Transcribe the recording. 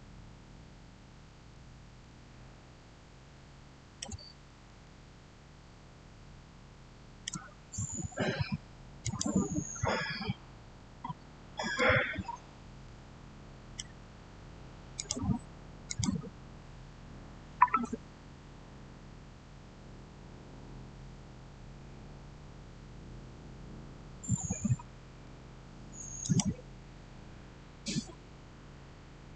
(no speech)